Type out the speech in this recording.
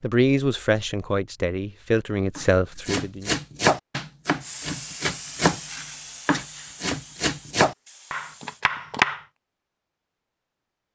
The breeze was fresh and quite steady, filtering itself through the dune.